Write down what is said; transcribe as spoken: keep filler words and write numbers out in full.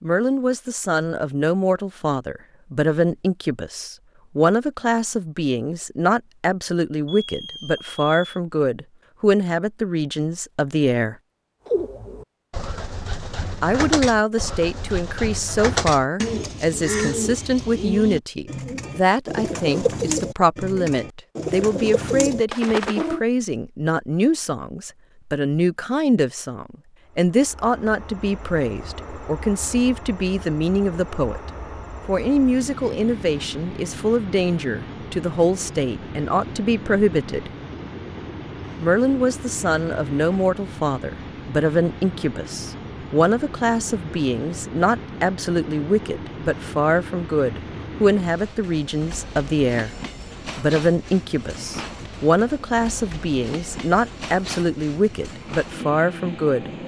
Merlin was the son of no mortal father, but of an incubus, one of a class of beings not absolutely wicked, but far from good, who inhabit the regions of the air. I would allow the state to increase so far as is consistent with unity. That, I think, is the proper limit. They will be afraid that he may be praising not new songs, but a new kind of song, and this ought not to be praised, or conceived to be the meaning of the poet. For any musical innovation is full of danger to the whole state, and ought to be prohibited. Merlin was the son of no mortal father, but of an incubus, one of a class of beings not absolutely wicked, but far from good, who inhabit the regions of the air. But of an incubus, one of a class of beings not absolutely wicked, but far from good,